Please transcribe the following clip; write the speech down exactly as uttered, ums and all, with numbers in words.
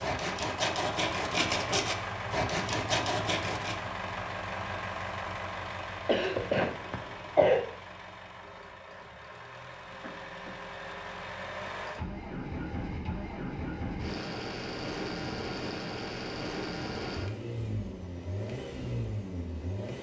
(no speech)